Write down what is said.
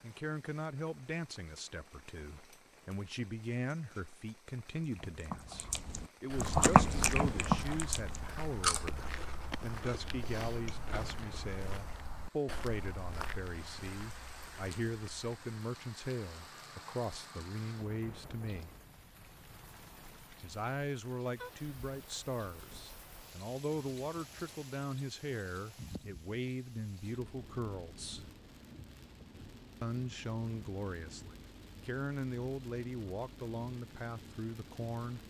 and Karen could not help dancing a step or two. And when she began, her feet continued to dance. It was just as though the shoes had power over them. And dusky galleys past me sail, full freighted on a fairy sea. I hear the silken merchants hail across the ringing waves to me. His eyes were like two bright stars, and although the water trickled down his hair, it waved in beautiful curls. The sun shone gloriously. Karen and the old lady walked along the path through the corn,